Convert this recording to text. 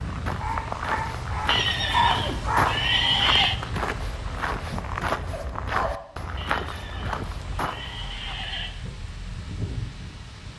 (no speech)